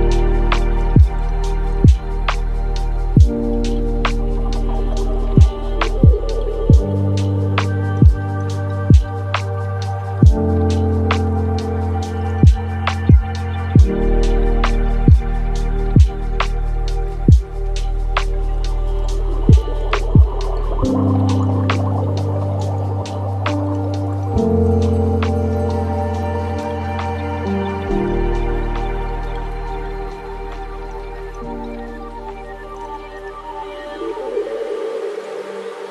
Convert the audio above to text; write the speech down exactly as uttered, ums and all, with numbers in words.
(no speech)